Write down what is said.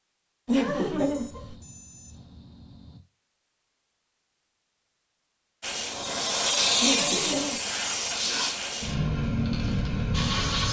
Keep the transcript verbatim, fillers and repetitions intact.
(no speech)